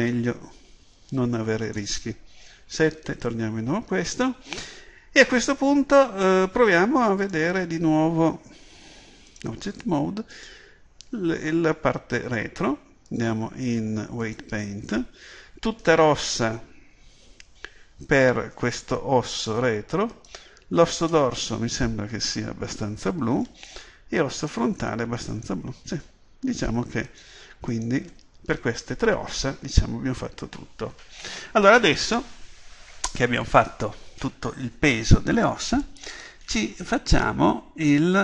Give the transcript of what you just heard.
meglio non avere rischi. 7, torniamo di nuovo a questo, e a questo punto proviamo a vedere di nuovo Object Mode, la parte retro. Andiamo in Weight Paint, tutta rossa per questo osso retro, l'osso dorso mi sembra che sia abbastanza blu e osso frontale abbastanza blu. Sì, diciamo che quindi per queste 3 ossa abbiamo fatto tutto. Allora adesso che abbiamo fatto tutto il peso delle ossa, ci facciamo il